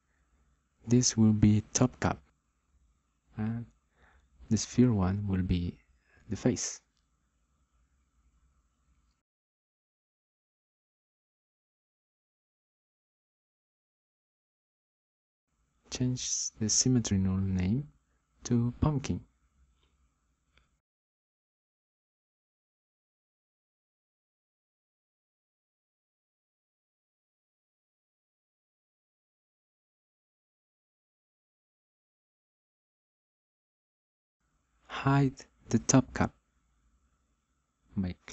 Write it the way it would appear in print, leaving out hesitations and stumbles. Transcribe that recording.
This will be top cap, and the sphere one will be the face. Change the symmetry null name to pumpkin. Hide the top cap by